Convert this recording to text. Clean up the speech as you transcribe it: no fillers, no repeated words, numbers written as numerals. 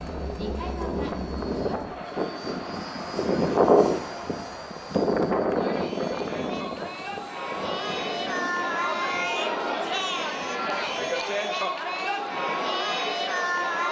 (no speech)